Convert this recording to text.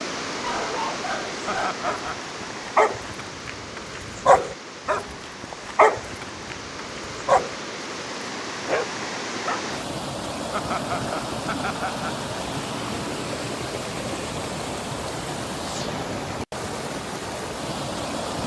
(no speech)